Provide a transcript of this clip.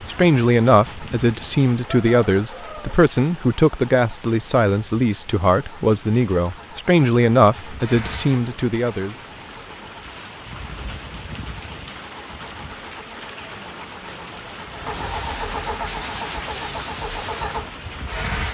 Strangely enough, as it seemed to the others, the person who took the ghastly silence least to heart was the Negro. Strangely enough, as it seemed to the others.